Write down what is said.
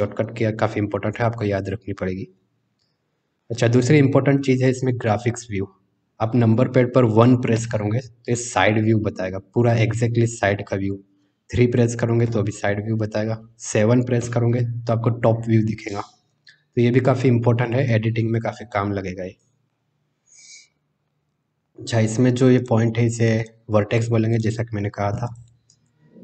Shortcut की काफ़ी important है, आपको याद रखनी पड़ेगी। अच्छा, दूसरी इंपॉर्टेंट चीज़ है इसमें ग्राफिक्स व्यू। आप नंबर पैड पर 1 प्रेस करोगे तो ये साइड व्यू बताएगा, पूरा एग्जैक्टली साइड का व्यू। 3 प्रेस करोगे तो अभी साइड व्यू बताएगा। 7 प्रेस करोगे तो आपको टॉप व्यू दिखेगा। तो ये भी काफ़ी इंपॉर्टेंट है, एडिटिंग में काफ़ी काम लगेगा ये। अच्छा, इसमें जो ये पॉइंट है इसे वर्टेक्स बोलेंगे, जैसा कि मैंने कहा था।